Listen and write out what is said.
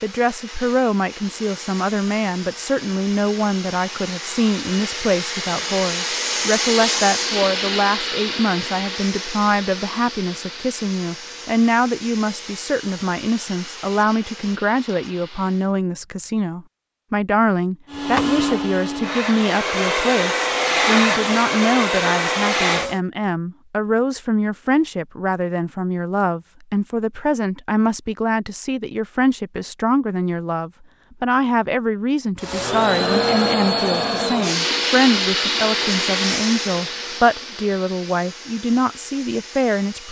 The dress of Pierrot might conceal some other man, but certainly no one that I could have seen in this place without horror. Recollect that for the last 8 months I have been deprived of the happiness of kissing you, and now that you must be certain of my innocence, allow me to congratulate you upon knowing this casino. My darling, that wish of yours to give me up your place, when you did not know that I was happy with M.M., arose from your friendship rather than from your love, and for the present I must be glad to see that your friendship is stronger than your love, but I have every reason to be sorry when M.M. feels the same. Friend with the eloquence of an angel, but, dear little wife, you do not see the affair in its